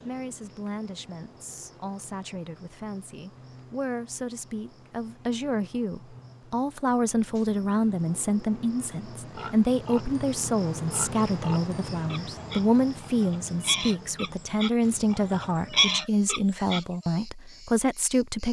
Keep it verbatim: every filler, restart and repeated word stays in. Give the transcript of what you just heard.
Marius's blandishments, all saturated with fancy, were, so to speak, of azure hue. All flowers unfolded around them and sent them incense, and they opened their souls and scattered them over the flowers. The woman feels and speaks with the tender instinct of the heart, which is infallible. Right? Cosette stooped to pick